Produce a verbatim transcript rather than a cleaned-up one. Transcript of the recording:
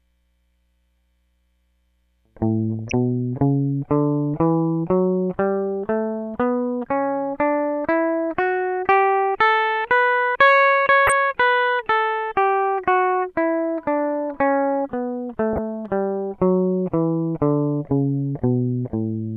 (no speech)